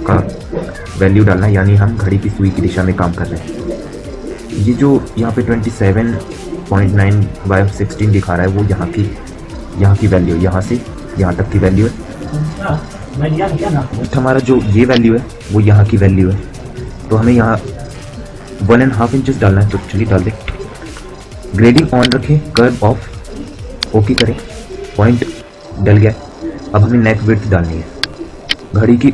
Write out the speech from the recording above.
का वैल्यू डालना है, यानी हम घड़ी की सुई की दिशा में काम कर रहे हैं। ये जो यहाँ पे 27.9/16 दिखा रहा है वो यहाँ की वैल्यू, यहाँ से यहाँ तक की वैल्यू है। हमारा जो ये वैल्यू है वो यहाँ की वैल्यू है, तो हमें यहाँ 1.5 इंचेस डालना है। तो चलिए डाल दें। ग्रेडिंग ऑन रखें, कर्व ऑफ ओके करें, पॉइंट डल गया। अब हमें नेक विड्थ डालनी है, घड़ी की